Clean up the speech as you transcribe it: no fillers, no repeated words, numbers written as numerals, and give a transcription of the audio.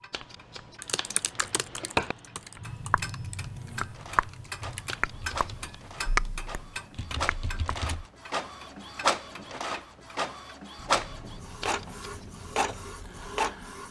(no speech)